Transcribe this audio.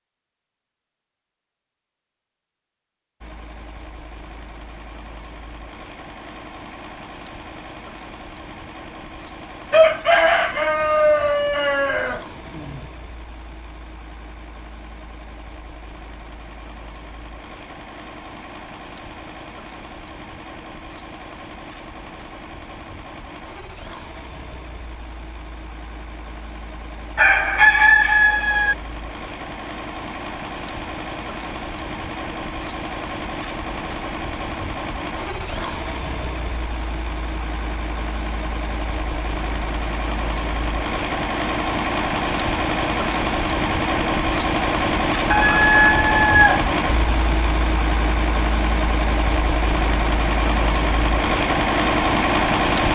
(no speech)